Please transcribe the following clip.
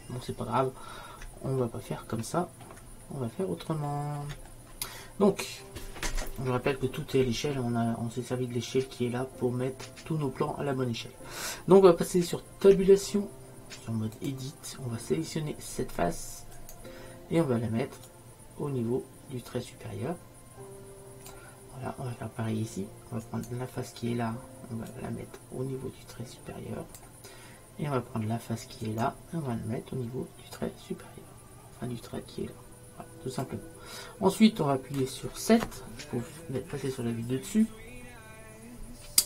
Bon, c'est pas grave, on va pas faire comme ça, on va faire autrement. Donc, je rappelle que tout est à l'échelle, on s'est servi de l'échelle qui est là pour mettre tous nos plans à la bonne échelle. Donc, on va passer sur tabulation, sur mode edit, on va sélectionner cette face et on va la mettre au niveau du trait supérieur. Voilà, on va faire pareil ici, on va prendre la face qui est là, on va la mettre au niveau du trait supérieur. Et on va prendre la face qui est là, et on va le mettre au niveau du trait supérieur. Enfin, du trait qui est là. Voilà, tout simplement. Ensuite, on va appuyer sur 7 pour passer sur la vue de dessus.